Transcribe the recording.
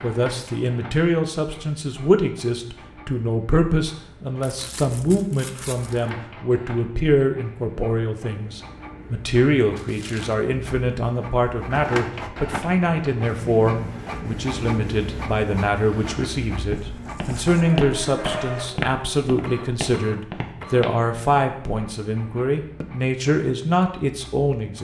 for thus the immaterial substances would exist to no purpose unless some movement from them were to appear in corporeal things. Material creatures are infinite on the part of matter, but finite in their form, which is limited by the matter which receives it. Concerning their substance, absolutely considered, there are 5 points of inquiry. Nature is not its own existence.